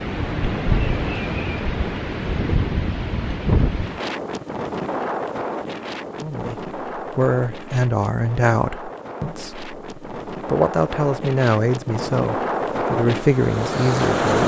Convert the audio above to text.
Were and are endowed. But what thou tellest me now aids me so, for the refiguring is easier to